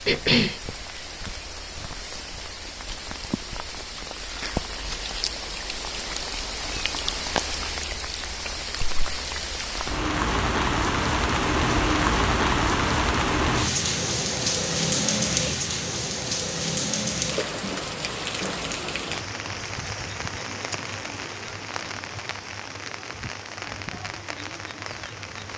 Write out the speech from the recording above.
(no speech)